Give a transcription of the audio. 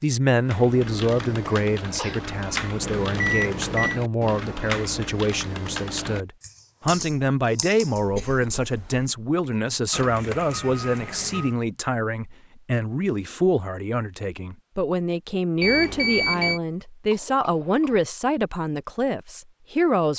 These men, wholly absorbed in the grave and sacred task in which they were engaged, thought no more of the perilous situation in which they stood. Hunting them by day, moreover, in such a dense wilderness as surrounded us, was an exceedingly tiring and really foolhardy undertaking. But when they came nearer to the island, they saw a wondrous sight upon the cliffs. Heroes